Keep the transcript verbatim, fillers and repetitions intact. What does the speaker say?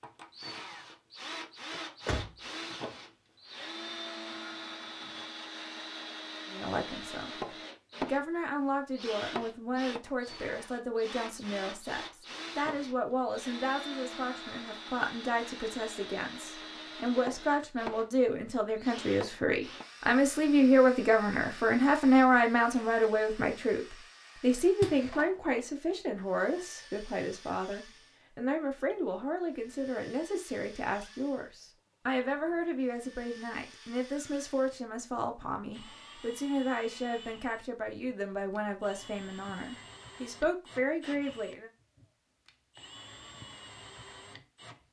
I'm liking so. The governor unlocked a door and with one of the torchbearers led the way down some narrow steps. That is what Wallace and thousands of Scotchmen have fought and died to protest against, and what Scotchmen will do until their country is free. I must leave you here with the governor, for in half an hour I mount and ride away with my troop. They seem to think time quite sufficient, Horace, replied his father, and I am afraid will hardly consider it necessary to ask yours. I have ever heard of you as a brave knight, and if this misfortune must fall upon me, would sooner that I should have been captured by you than by one of less fame and honor. He spoke very gravely.